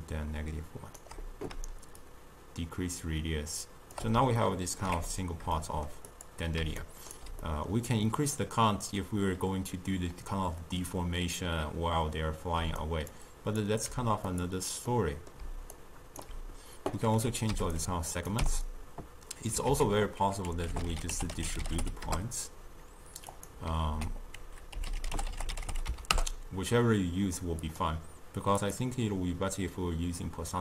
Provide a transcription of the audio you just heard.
then -1. Decrease radius. So now we have this kind of single parts of dendritic. We can increase the count if we were going to do the kind of deformation while they are flying away, but that's kind of another story. We can also change all these kind of segments. It's also very possible that we just distribute the points. Whichever you use will be fine, because I think it will be better if we're using Poisson